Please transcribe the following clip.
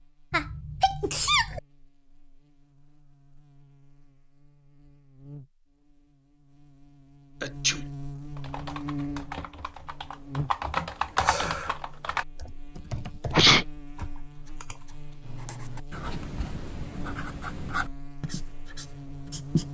(no speech)